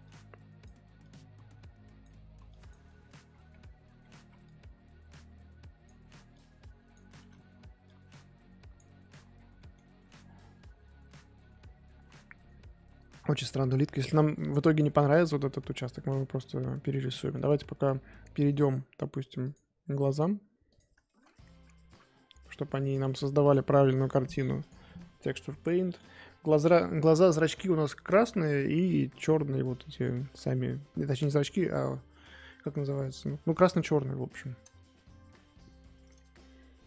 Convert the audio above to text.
Очень странная улитка. Если нам в итоге не понравится вот этот участок, мы его просто перерисуем. Давайте пока перейдем, допустим, к глазам, чтобы они нам создавали правильную картину. Texture Paint. Глаза, зрачки у нас красные и черные вот эти сами, точнее не зрачки, а как называется? Ну, красно-черные, в общем.